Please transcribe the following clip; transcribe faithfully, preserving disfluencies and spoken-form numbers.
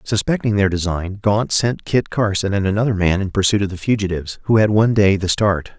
Suspecting their design, Gaunt sent Kit Carson and another man in pursuit of the fugitives, who had one day the start.